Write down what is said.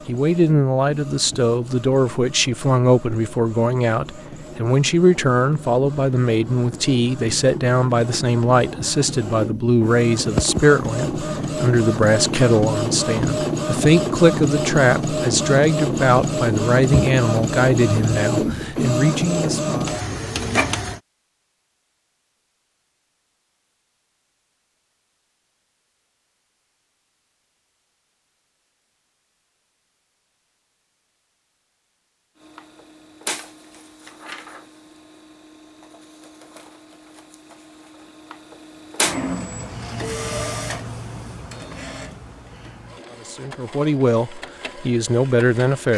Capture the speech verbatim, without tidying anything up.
He waited in the light of the stove, the door of which she flung open before going out, and when she returned, followed by the maiden with tea, they sat down by the same light, assisted by the blue rays of a spirit lamp under the brass kettle on the stand. The faint click of the trap, as dragged about by the writhing animal, guided him now, in reaching the spot. Or what he will, he is no better than a ferret.